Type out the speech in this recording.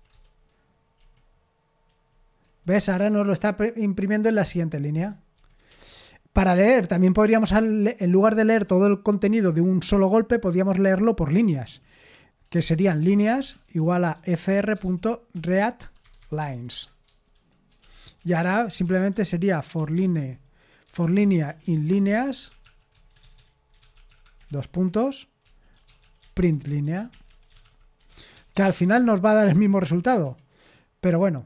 ¿Ves? Ahora nos lo está imprimiendo en la siguiente línea. Para leer, también podríamos, en lugar de leer todo el contenido de un solo golpe, podríamos leerlo por líneas, que serían líneas igual a fr.readLines. Y ahora simplemente sería for línea in líneas, print línea, que al final nos va a dar el mismo resultado. Pero bueno,